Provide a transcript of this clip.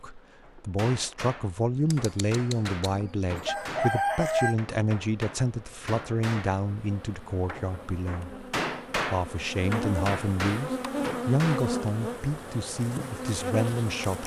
The boy struck a volume that lay on the wide ledge with a petulant energy that sent it fluttering down into the courtyard below. Half ashamed and half amused, young Gaston peeped to see if this random shot